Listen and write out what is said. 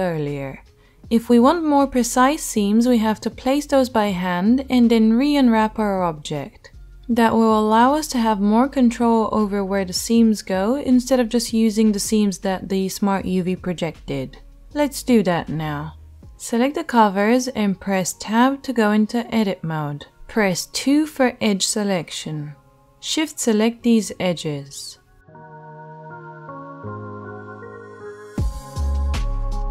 earlier. If we want more precise seams, we have to place those by hand and then re-unwrap our object. That will allow us to have more control over where the seams go instead of just using the seams that the Smart UV projected. Let's do that now. Select the covers and press Tab to go into edit mode. Press 2 for edge selection. Shift select these edges.